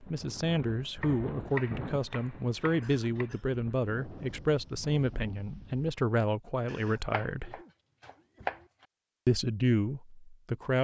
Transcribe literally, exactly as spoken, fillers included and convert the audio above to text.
Missus Sanders, who, according to custom, was very busy with the bread and butter, expressed the same opinion, and Mister Rattle quietly retired. This adieu the crowd